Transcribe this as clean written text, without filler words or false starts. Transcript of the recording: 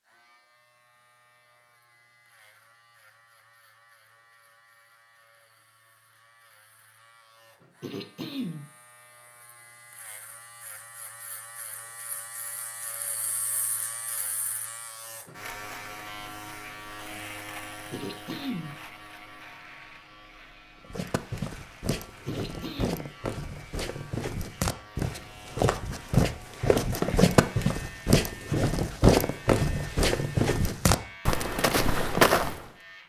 (no speech)